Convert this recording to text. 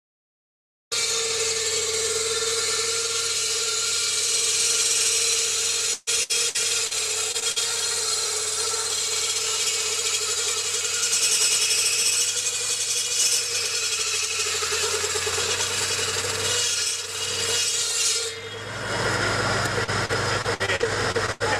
(no speech)